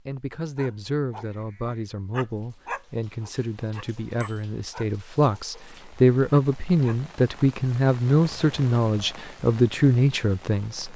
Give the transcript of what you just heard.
And because they observed that all bodies are mobile, and considered them to be ever in a state of flux, they were of opinion that we can have no certain knowledge of the true nature of things.